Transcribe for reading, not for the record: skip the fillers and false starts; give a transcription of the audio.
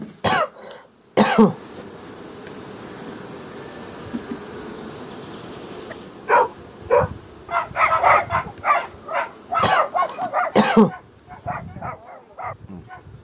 (no speech)